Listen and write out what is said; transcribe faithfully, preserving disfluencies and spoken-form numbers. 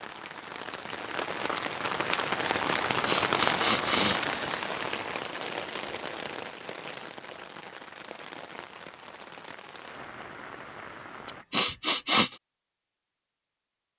(no speech)